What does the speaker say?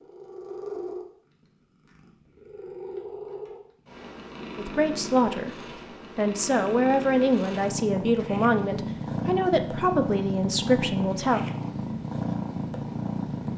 with great slaughter. And so, wherever in England I see a beautiful monument, I know that probably the inscription will tell.